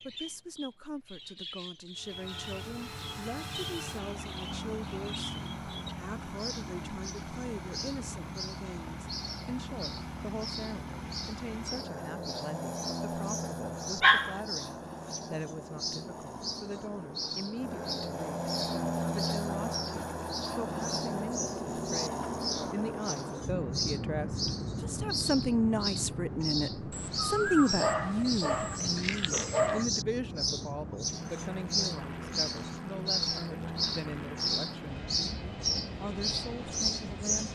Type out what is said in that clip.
But this was no comfort to the gaunt and shivering children, left to themselves on the chill doorstep, half-heartedly trying to play their innocent little games. In short, the whole ceremony contained such a happy blending of the profitable with the flattering, that it was not difficult for the donors immediately to read the generosity so passing mingled with praise in the eyes of those he addressed. Just have something nice written in it. Something about you and me. In the division of the bauble, the cunning hero discovered no less art than in their selection. Are there souls making the land